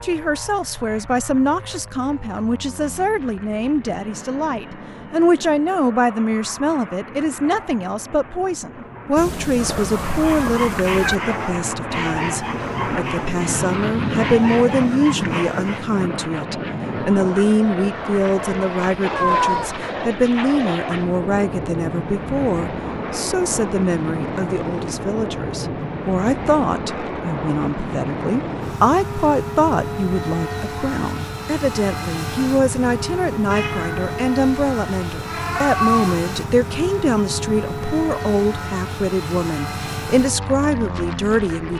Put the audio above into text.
She herself swears by some noxious compound which is absurdly named Daddy's Delight, and which I know by the mere smell of it is nothing else but poison. Wildtrace was a poor little village at the best of times, but the past summer had been more than usually unkind to it, and the lean wheat fields and the ragged orchards had been leaner and more ragged than ever before. So said the memory of the oldest villagers. For I thought, I went on pathetically, I quite thought you would like a crown. Evidently, he was an itinerant knife grinder and umbrella mender. At that moment, there came down the street a poor old half-witted woman, indescribably dirty and